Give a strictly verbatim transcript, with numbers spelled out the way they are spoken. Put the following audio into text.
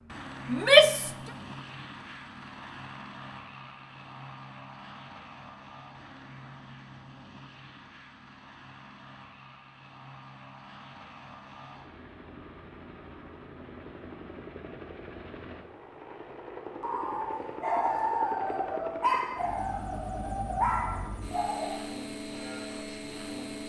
Mist!